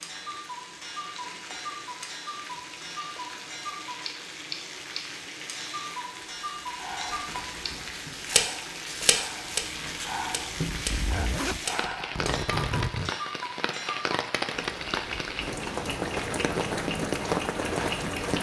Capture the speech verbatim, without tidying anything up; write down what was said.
(no speech)